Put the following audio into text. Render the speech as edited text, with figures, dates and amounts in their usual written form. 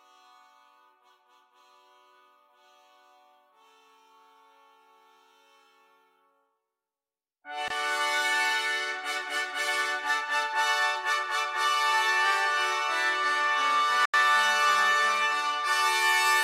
(no speech)